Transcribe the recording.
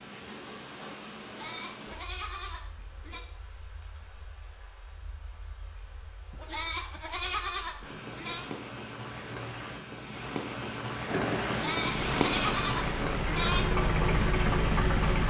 (no speech)